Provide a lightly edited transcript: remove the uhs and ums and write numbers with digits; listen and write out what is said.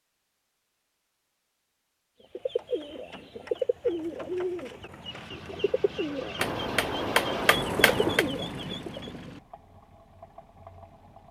(no speech)